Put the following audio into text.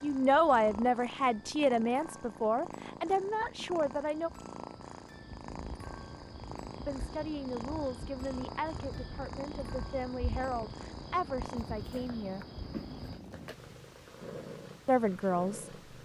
You know I have never had tea at a manse before, and I'm not sure that I know... I've been studying the rules given in the etiquette department of the Family Herald ever since I came here. Servant girls,